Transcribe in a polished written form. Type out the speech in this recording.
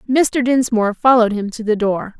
Mr. Dinsmore followed him to the door.